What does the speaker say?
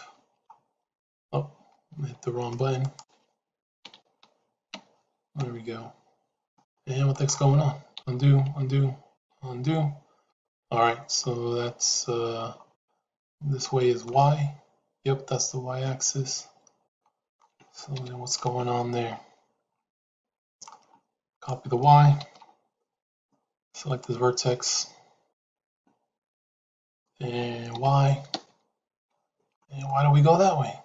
Oh, I hit the wrong button. There we go. And what the heck's going on? Undo, undo, undo. Alright, so that's this way is Y. Yep, that's the Y-axis. So then what's going on there? Copy the Y. Select this vertex. And Y. And why do we go that way?